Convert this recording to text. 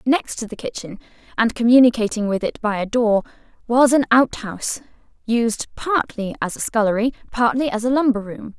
Next to the kitchen, and communicating with it by a door, was an outhouse, used partly as a scullery, partly as a lumber room.